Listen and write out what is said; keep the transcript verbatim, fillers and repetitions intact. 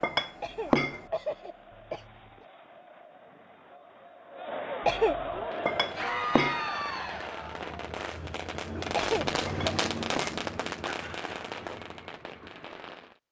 (no speech)